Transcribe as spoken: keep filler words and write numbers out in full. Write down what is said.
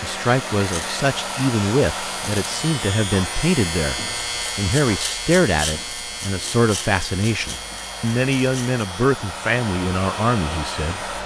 The stripe was of such even width that it seemed to have been painted there, and Harry stared at it in a sort of fascination. "Many young men of birth and family in our army," he said.